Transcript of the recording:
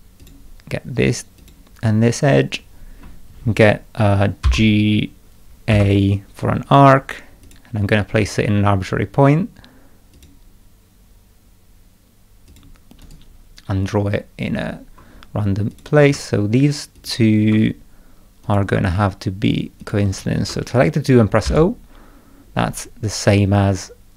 get this and this edge, get a GA for an arc, and I'm going to place it in an arbitrary point and draw it in a random place. So these two are going to have to be coincidence. So select the 2 and press O. That's the same as